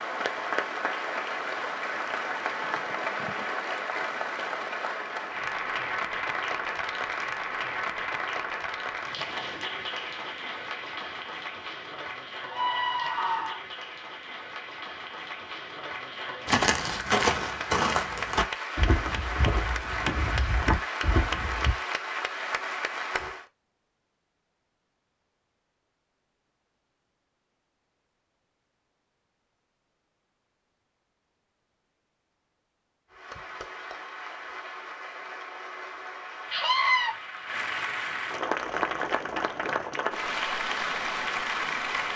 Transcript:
(no speech)